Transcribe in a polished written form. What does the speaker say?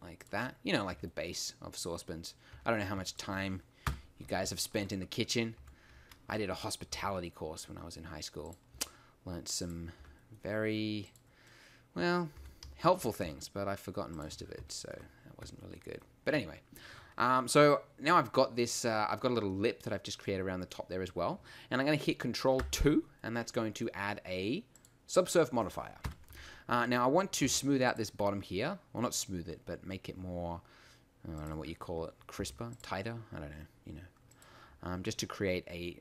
like that. You know, like the base of saucepans. I don't know how much time you guys have spent in the kitchen. I did a hospitality course when I was in high school. Learned some very, well, helpful things, but I've forgotten most of it, so that wasn't really good. But anyway, so now I've got this, I've got a little lip that I've just created around the top there as well. And I'm going to hit Control 2, and that's going to add a subsurf modifier. Now I want to smooth out this bottom here. Well, not smooth it, but make it more, I don't know what you call it, crisper, tighter, I don't know, you know. Just to create a